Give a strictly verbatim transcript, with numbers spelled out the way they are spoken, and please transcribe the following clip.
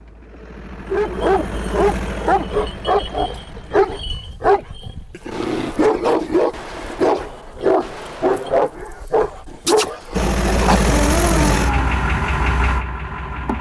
(no speech)